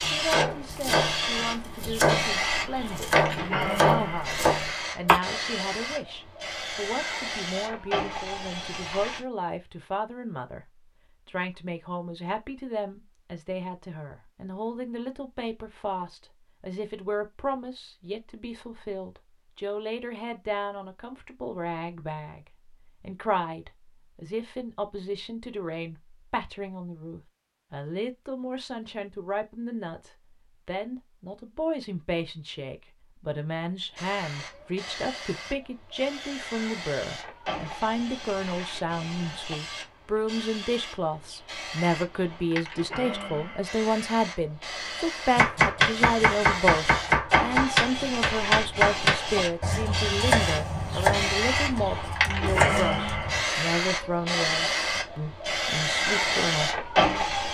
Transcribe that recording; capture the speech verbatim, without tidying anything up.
But like you said, she wanted to do something splendid, and you don't know her. And now she had a wish. For what could be more beautiful than to devote her life to father and mother, trying to make home as happy to them as they had to her, and holding the little paper fast, as if it were a promise yet to be fulfilled. Jo laid her head down on a comfortable rag bag and cried, as if in opposition to the rain pattering on the roof. A little more sunshine to ripen the nut. Then not a boy's impatient shake, but a man's hand reached up to pick it gently from the burr and find the kernel sound and sweet. Brooms and dishcloths never could be as distasteful as they once had been, so Beth had presided over both, and something of her housewifely spirit seemed to linger around the little mop and the old brush, never thrown away, and the sweet kernel.